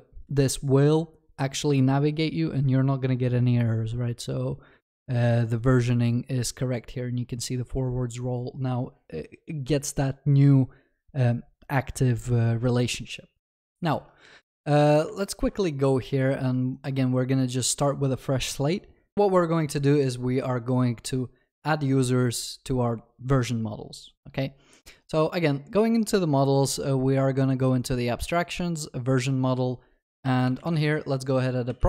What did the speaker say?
this will actually navigate you and you're not going to get any errors, right? So the versioning is correct here, and you can see the forwards roll now it gets that new active relationship. Now let's quickly go here, and again we're going to just start with a fresh slate. What we're going to do is we are going to add users to our version models. Okay, so again, going into the models, we are going to go into the abstractions, a version model, and on here let's go ahead and